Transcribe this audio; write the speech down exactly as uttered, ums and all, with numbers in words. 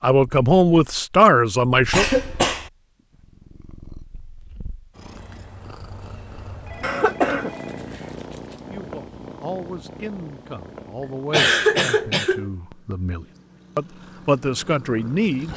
I will come home with stars on my shoulder. You will always income all the way into the millions. But what this country needs